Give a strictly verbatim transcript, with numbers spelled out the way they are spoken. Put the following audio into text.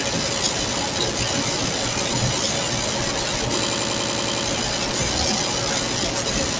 (no speech)